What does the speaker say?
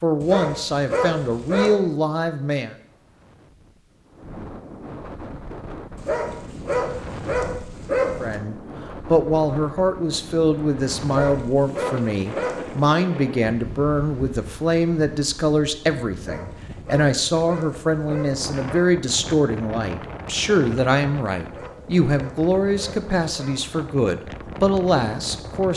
For once, I have found a real live man. But while her heart was filled with this mild warmth for me, mine began to burn with the flame that discolors everything, and I saw her friendliness in a very distorting light. Sure that I am right. You have glorious capacities for good, but alas,